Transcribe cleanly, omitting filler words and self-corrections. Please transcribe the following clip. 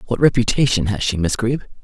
What reputation has she, Miss Greeb?